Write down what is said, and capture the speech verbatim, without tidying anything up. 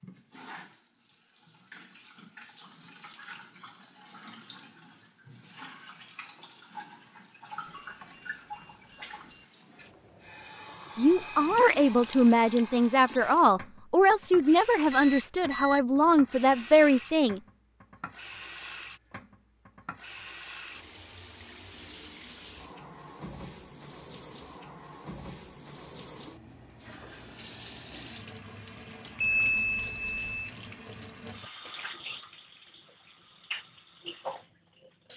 You are able to imagine things after all, or else you'd never have understood how I've longed for that very thing.